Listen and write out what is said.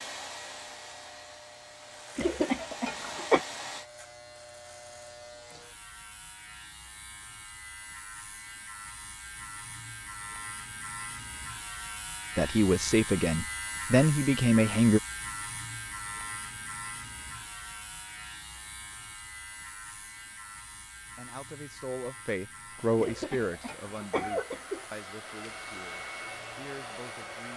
That he was safe again. Then he became a hanger. And out of a soul of faith grow a spirit of unbelief. Eyes were full of tears both of grief